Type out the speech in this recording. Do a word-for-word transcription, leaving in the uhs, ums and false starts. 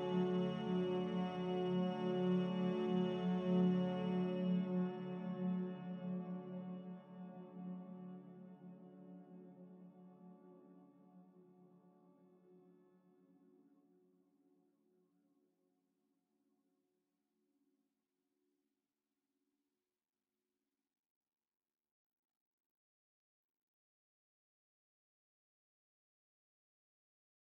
(no speech)